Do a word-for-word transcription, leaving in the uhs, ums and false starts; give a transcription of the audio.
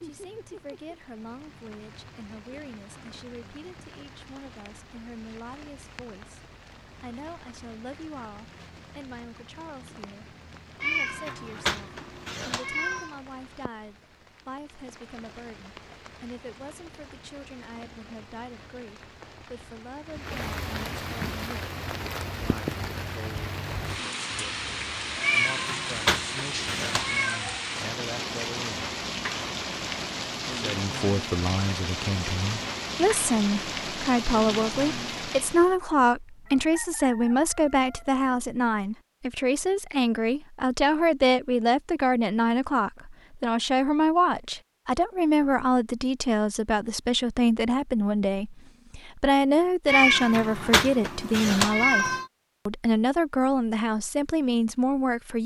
She seemed to forget her long voyage and her weariness as she repeated to each one of us in her melodious voice, "I know I shall love you all." And my Uncle Charles here, you have said to yourself, "From the time that my wife died, life has become a burden, and if it wasn't for the children I would have died of grief, but for love of God I must go and live." Setting forth the lines of the campaign. "Listen," cried Paula Wolseley. "It's nine o'clock, and Teresa said we must go back to the house at nine. If Teresa's angry, I'll tell her that we left the garden at nine o'clock. Then I'll show her my watch. I don't remember all of the details about the special thing that happened one day, but I know that I shall never forget it to the end of my life. And another girl in the house simply means more work for you.